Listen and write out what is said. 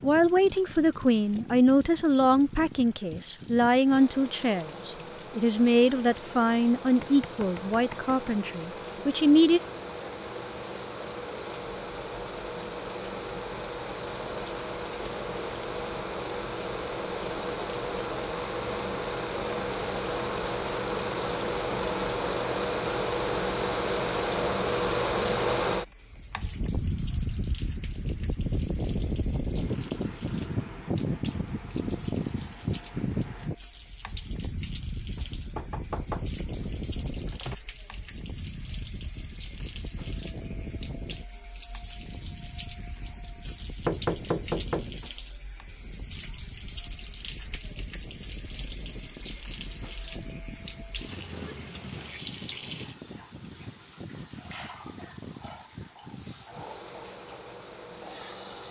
While waiting for the Queen I notice a long packing case lying on 2 chairs. It is made of that fine unequalled white carpentry which immediately